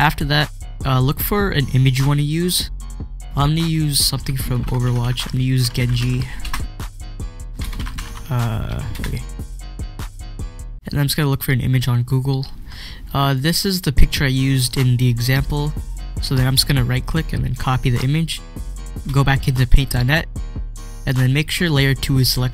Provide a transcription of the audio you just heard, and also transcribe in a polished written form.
After that, look for an image you want to use. I'm going to use something from Overwatch. I'm going to use Genji. Okay. And I'm just going to look for an image on Google. This is the picture I used in the example. So then I'm just going to right click and then copy the image. Go back into paint.net. And then make sure layer 2 is selected.